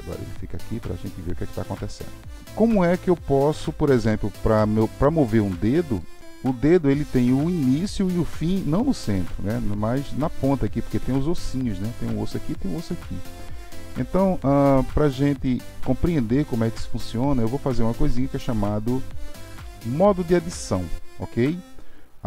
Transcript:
Agora ele fica aqui para a gente ver o que está acontecendo. Como é que eu posso, por exemplo, para mover um dedo, o dedo ele tem o início e o fim, não no centro, né? Mas na ponta aqui, porque tem os ossinhos, né? Tem um osso aqui, tem um osso aqui. Então, para a gente compreender como é que isso funciona, eu vou fazer uma coisinha que é chamado modo de adição, ok?